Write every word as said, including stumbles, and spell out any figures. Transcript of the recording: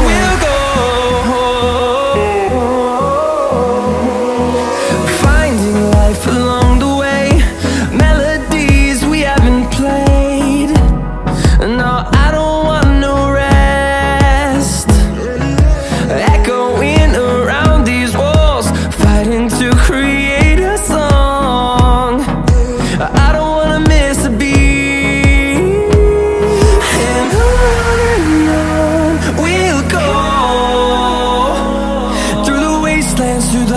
we'll go. Finding life along the way, melodies we haven't played. No, I don't want no rest. Echoing around these walls, fighting to create a song. I don't wanna miss a beat. And on and on we'll go, through the wastelands, through the